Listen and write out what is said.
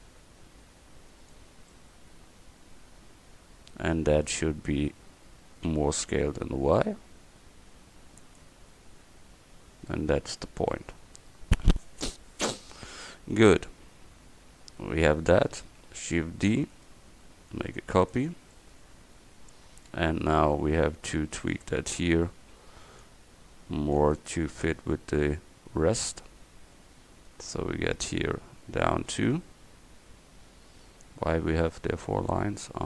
and that should be more scale than the Y, and that's the point. Good. We have that. Shift D, make a copy, and now we have to tweak that here more to fit with the rest. So we get here down to why we have there 4 lines.